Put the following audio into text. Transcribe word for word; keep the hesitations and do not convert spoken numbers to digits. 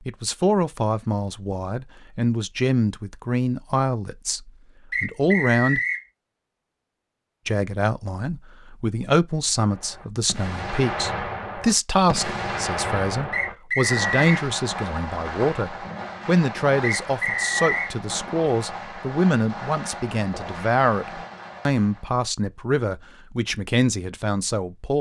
It was four or five miles wide and was gemmed with green islets, and all round jagged outline were the opal summits of the snowy peaks. This task, says Fraser, was as dangerous as going by water. When the traders offered soap to the squaws, the women at once began to devour it. The same Parsnip River, which Mackenzie had found so appalling,